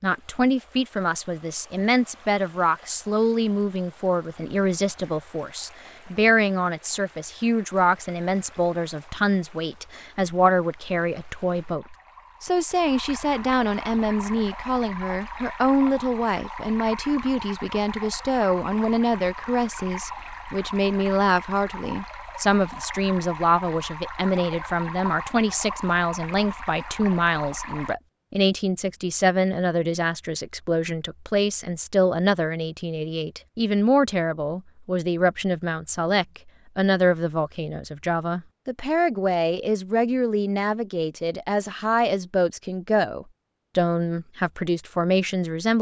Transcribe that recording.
Not 20 feet from us was this immense bed of rock slowly moving forward with an irresistible force, bearing on its surface huge rocks and immense boulders of tons weight, as water would carry a toy boat. So saying, she sat down on MM's knee, calling her her own little wife, and my two beauties began to bestow on one another caresses, which made me laugh heartily. Some of the streams of lava which have emanated from them are 26 miles in length by 2 miles in breadth. In 1867, another disastrous explosion took place, and still another in 1888. Even more terrible was the eruption of Mount Salek, another of the volcanoes of Java. The Paraguay is regularly navigated as high as boats can go. Stone have produced formations resembling